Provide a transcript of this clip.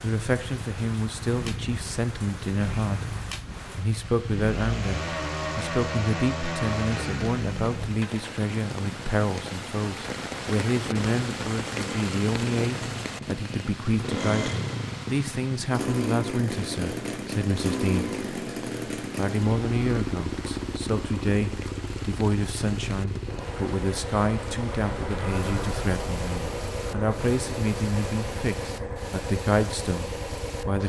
Her affection for him was still the chief sentiment in her heart, and he spoke without anger. He spoke with a deep tenderness that one about to leave his treasure amid perils and foes, where his remembered words would be the only aid that he could bequeath to guide him. "These things happened last winter, sir," said Mrs. Dean. "Hardly more than a year ago. Sultry day, devoid of sunshine, but with a sky too dappled and hazy to threaten rain. And our place of meeting had been fixed at the Guidestone, by the